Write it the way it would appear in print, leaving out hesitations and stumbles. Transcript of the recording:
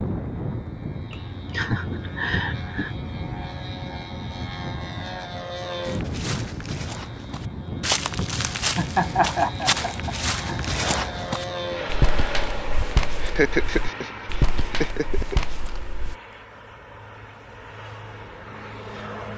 (no speech)